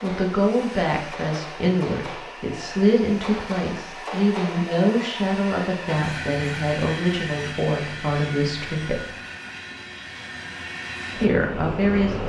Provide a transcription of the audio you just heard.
With the gold back pressed inward, it slid into place, leaving no shadow of a doubt that it had originally formed part of this trinket. Here, of various